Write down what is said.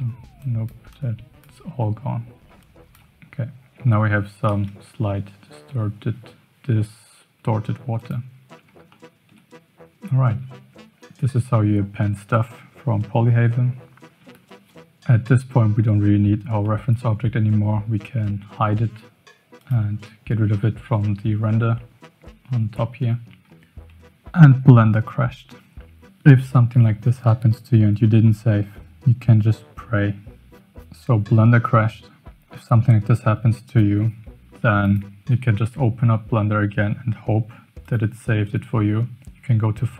Nope, that's all gone. Okay, now we have some slight distorted water. Alright, this is how you append stuff from Polyhaven. At this point we don't really need our reference object anymore. We can hide it and get rid of it from the render on top here. And Blender crashed. If something like this happens to you and you didn't save, you can just pray. So Blender crashed. If something like this happens to you, then you can just open up Blender again and hope that it saved it for you. You can go to